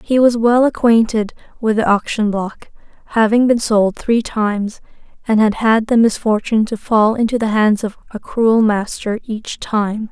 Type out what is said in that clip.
He was well acquainted with the auction block, having been sold 3 times, and had had the misfortune to fall into the hands of a cruel master each time.